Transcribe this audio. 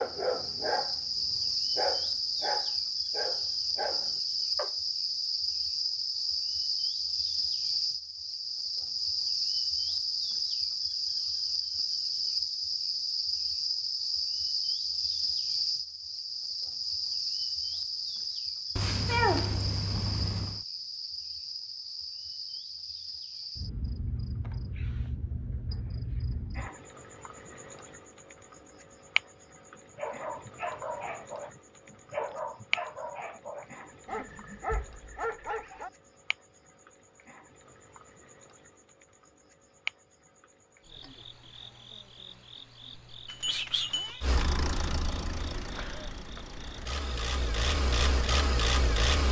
(no speech)